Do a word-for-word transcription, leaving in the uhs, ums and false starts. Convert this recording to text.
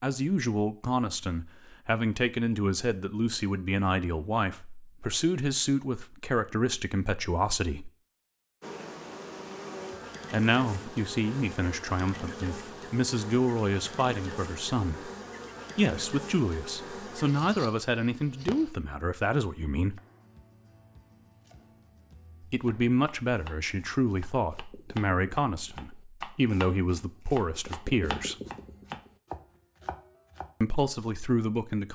As usual, Coniston, having taken into his head that Lucy would be an ideal wife, pursued his suit with characteristic impetuosity. And now, you see, he finished triumphantly, Missus Gilroy is fighting for her son. Yes, with Julius. So neither of us had anything to do with the matter, if that is what you mean. It would be much better, as she truly thought, to marry Coniston, even though he was the poorest of peers. Impulsively threw the book into